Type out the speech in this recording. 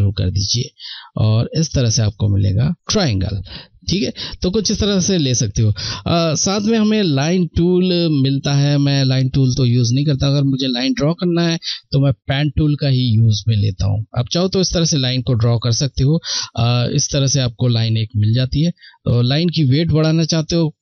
शुरू कर दीजिए और इस तरह से आपको मिलेगा ट्रायंगल। ठीक है, तो कुछ इस तरह से ले सकते हो। साथ में हमें लाइन टूल मिलता है। मैं लाइन टूल तो यूज़ नहीं करता, अगर मुझे लाइन ड्रॉ करना है तो मैं पेन टूल का ही यूज़ में लेता हूँ। आप चाहो तो इस तरह से लाइन को ड्रॉ कर सकते हो। इस तरह से आपको लाइन एक मिल जाती है। तो लाइन की वेट बढ़ाना चाहते हो,